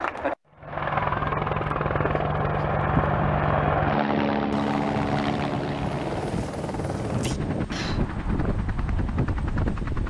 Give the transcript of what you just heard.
(no speech)